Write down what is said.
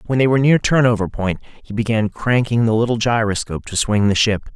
When they were near turnover point, he began cranking the little gyroscope to swing the ship.